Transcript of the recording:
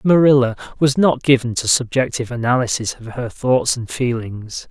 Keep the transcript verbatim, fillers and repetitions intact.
Marilla was not given to subjective analysis of her thoughts and feelings.